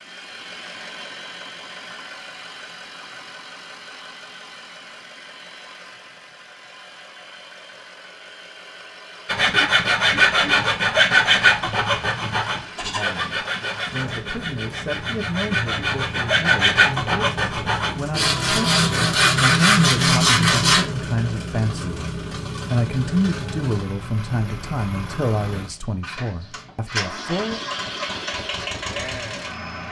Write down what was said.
Except he had known her before she was married and when I was my grandmother taught me different kinds of fancy work, and I continued to do a little from time to time until I was 24. After a full